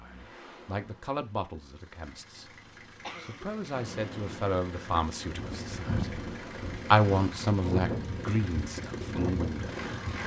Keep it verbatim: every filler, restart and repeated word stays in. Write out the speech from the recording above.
like the coloured bottles at a chemist's. Suppose I said to a fellow of the Pharmaceutical Society, I want some of that green stuff in the window.